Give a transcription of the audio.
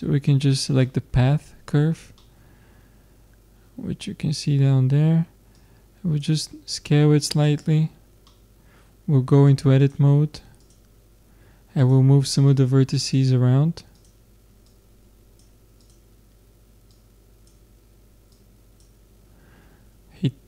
So we can just select the path curve, which you can see down there. We'll just scale it slightly. We'll go into edit mode and we'll move some of the vertices around.